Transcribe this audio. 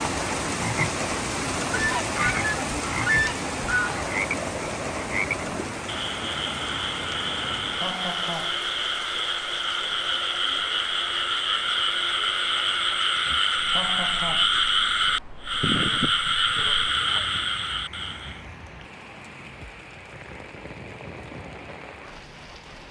(no speech)